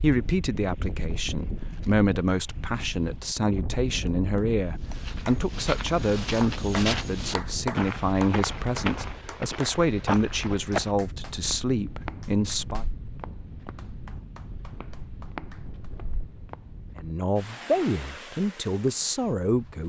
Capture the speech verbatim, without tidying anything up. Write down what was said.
He repeated the application, murmured a most passionate salutation in her ear, and took such other gentle methods of signifying his presence as persuaded him that she was resolved to sleep in spite. And I'll veil until the sorrow goes